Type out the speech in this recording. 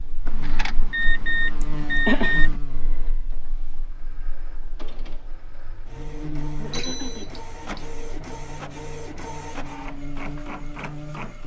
(no speech)